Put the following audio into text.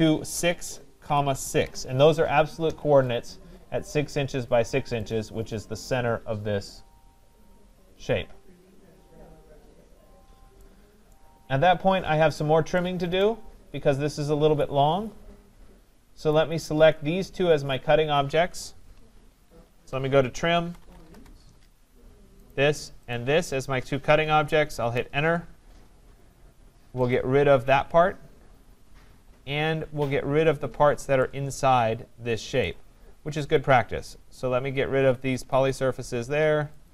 to 6, 6. And those are absolute coordinates at 6 inches by 6 inches, which is the center of this shape. At that point, I have some more trimming to do because this is a little bit long. So let me select these two as my cutting objects. So let me go to Trim, this and this as my two cutting objects. I'll hit Enter. We'll get rid of that part, and we'll get rid of the parts that are inside this shape, which is good practice. So let me get rid of these polysurfaces there.